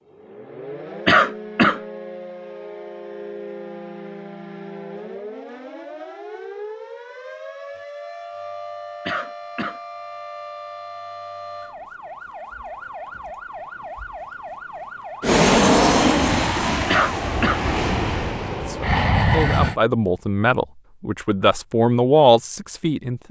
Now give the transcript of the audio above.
Pulled out by the molten metal, which would thus form the walls 6 feet in thickness.